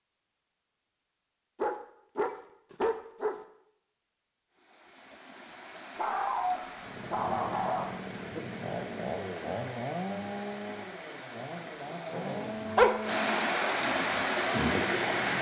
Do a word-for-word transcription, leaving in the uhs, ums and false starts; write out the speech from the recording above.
(no speech)